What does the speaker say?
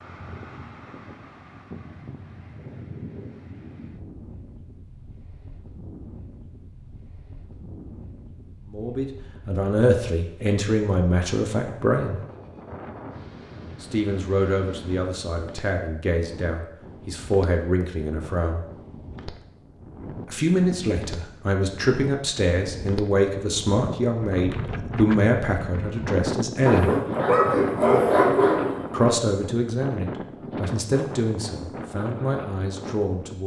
Morbid and unearthly entering my matter-of-fact brain. Stevens rode over to the other side of Tad and gazed down, his forehead wrinkling in a frown. A few minutes later, I was tripping upstairs in the wake of a smart young maid whom Mayor Packard had addressed as Ellen. Crossed over to examine it, but instead of doing so, found my eyes drawn toward